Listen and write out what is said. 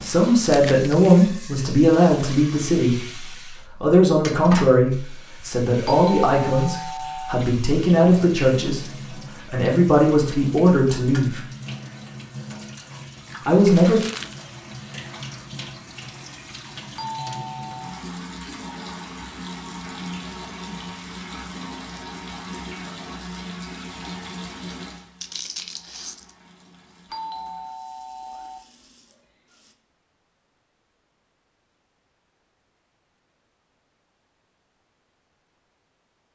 Some said that no one was to be allowed to leave the city. Others, on the contrary, said that all the icons had been taken out of the churches and everybody was to be ordered to leave. I was never...